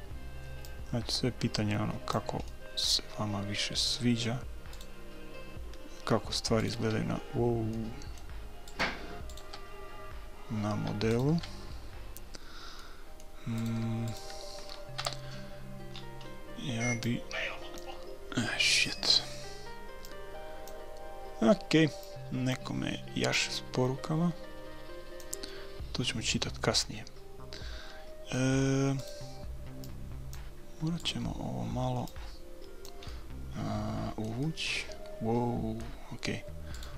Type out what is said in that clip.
Znači sve pitanje ono kako se vama više sviđa, kako stvari izgledaju na modelu. Ja bi... shit. Ok, nekome jaše s porukama. To ćemo čitati kasnije. Morat ćemo ovo malo uvući. Ok.